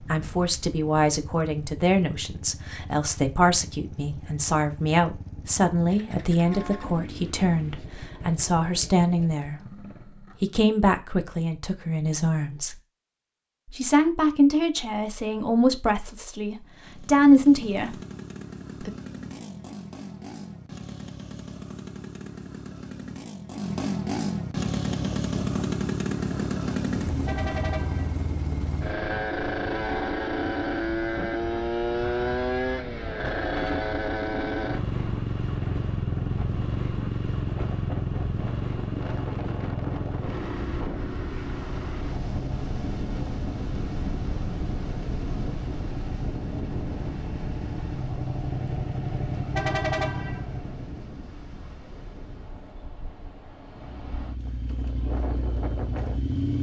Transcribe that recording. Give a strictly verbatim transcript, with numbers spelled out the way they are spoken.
I'm forced to be wise according to their notions, else they parsecute me and sarve me out." Suddenly, at the end of the court, he turned and saw her standing there. He came back quickly and took her in his arms. She sank back into her chair, saying almost breathlessly, "Dan isn't here."